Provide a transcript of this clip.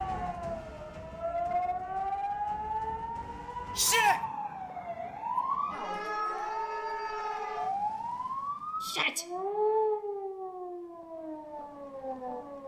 Shit! Shit!